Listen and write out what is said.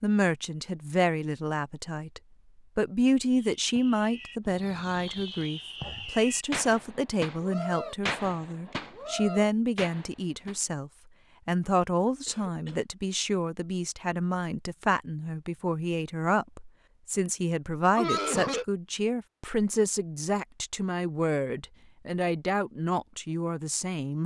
The merchant had very little appetite, but Beauty, that she might the better hide her grief, placed herself at the table and helped her father. She then began to eat herself, and thought all the time that to be sure the beast had a mind to fatten her before he ate her up, since he had provided such good cheer. "Princess, exact to my word, and I doubt not you are the same,"